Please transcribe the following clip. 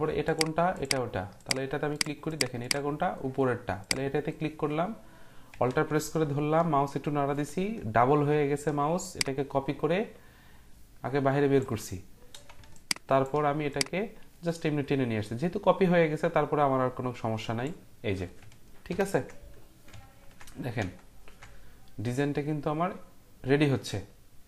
তারপরে এটা কোনটা, এটা ওটা, তাহলে এটাতে আমি ক্লিক করি, দেখেন এটা কোনটা, উপরেরটা, তাহলে এটাতে ক্লিক করলাম, অল্টার প্রেস করে ধরলাম, মাউস একটু নাড়া দিছি, ডাবল হয়ে গেছে মাউস, এটাকে কপি করে আগে বাইরে বের করছি, তারপর আমি এটাকে জাস্ট এমনি টেনে নিয়ে আসছি, যেহেতু কপি হয়ে গেছে তারপরে আমার আর কোনো সমস্যা নাই, এই যে ঠিক আছে। দেখেন ডিজাইনটা কিন্তু আমার রেডি হচ্ছে।